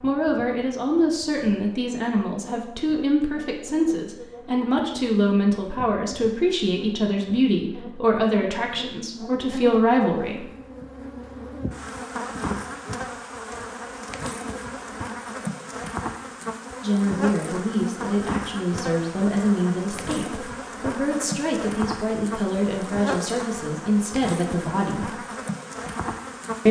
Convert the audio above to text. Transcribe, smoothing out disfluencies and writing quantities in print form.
Moreover, it is almost certain that these animals have too imperfect senses and much too low mental powers to appreciate each other's beauty or other attractions, or to feel rivalry. Genevera believes that it actually serves them as a means of escape. But birds strike at these brightly colored and fragile surfaces instead of at the body.